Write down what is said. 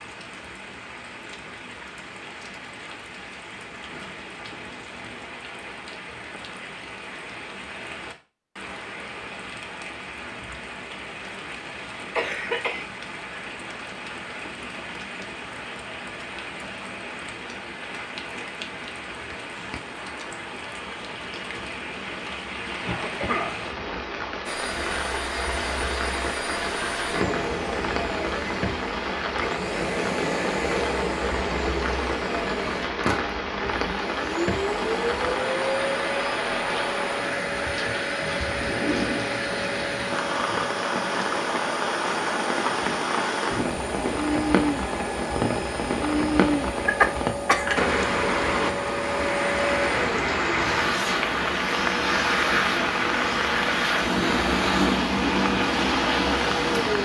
(no speech)